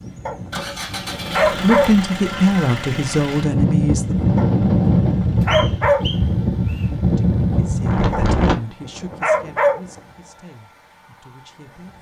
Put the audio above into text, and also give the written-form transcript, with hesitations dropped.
looking to get power up of his old enemies. He shook his head with his tail, after which he appeared